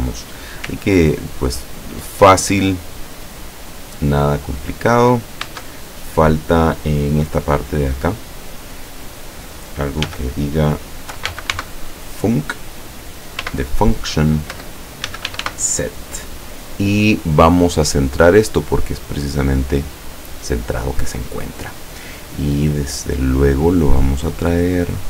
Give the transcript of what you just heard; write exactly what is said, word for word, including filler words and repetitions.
Así que pues fácil, nada complicado. Falta en esta parte de acá algo que diga func de function set, y vamos a centrar esto porque es precisamente centrado que se encuentra, y desde luego lo vamos a traer